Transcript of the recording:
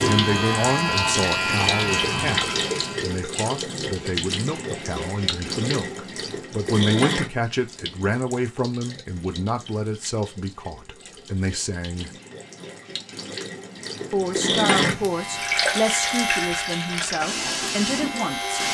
Then they went on and saw a cow with a calf, and they thought that they would milk the cow and drink the milk. But when they went to catch it, it ran away from them and would not let itself be caught. And they sang, "For Star Port, less scrupulous than himself, entered at once,